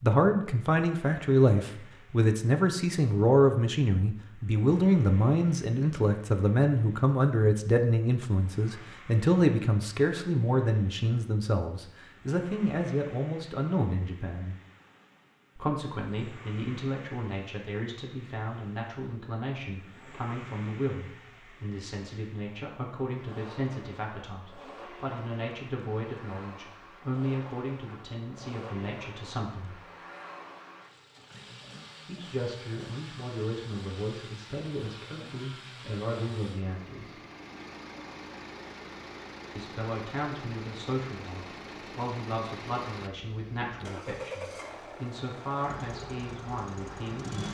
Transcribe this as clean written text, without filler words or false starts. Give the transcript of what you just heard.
The hard, confining factory life, with its never-ceasing roar of machinery, bewildering the minds and intellects of the men who come under its deadening influences until they become scarcely more than machines themselves, is a thing as yet almost unknown in Japan. Consequently, in the intellectual nature there is to be found a natural inclination coming from the will, in this sensitive nature according to the sensitive appetite, but in a nature devoid of knowledge, only according to the tendency of the nature to something. Each gesture and each modulation of the voice is studied as carefully as are those of the actors. His fellow townsman with a social love, while he loves a blood relation with natural affection, in so far as he is one with him in